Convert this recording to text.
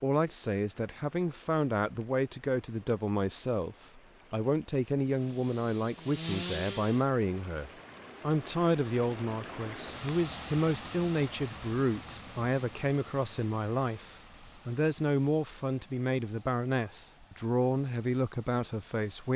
All I'd say is that having found out the way to go to the devil myself, I won't take any young woman I like with me there by marrying her. I'm tired of the old Marquis, who is the most ill-natured brute I ever came across in my life, and there's no more fun to be made of the Baroness. Drawn, heavy look about her face,